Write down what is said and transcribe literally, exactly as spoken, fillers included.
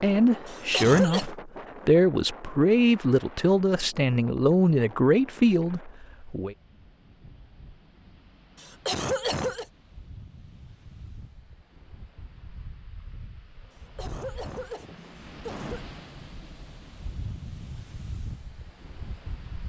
And, sure enough, there was brave little Tilda standing alone in a great field, waiting.